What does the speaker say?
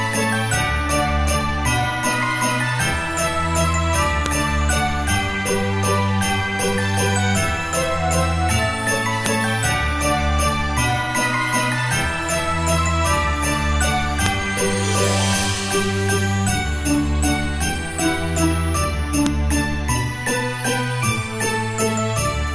(no speech)